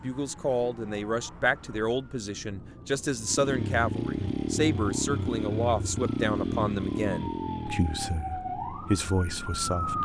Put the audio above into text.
Bugles called, and they rushed back to their old position just as the Southern cavalry, sabers circling aloft, swept down upon them again. "Thank you, sir." His voice was soft.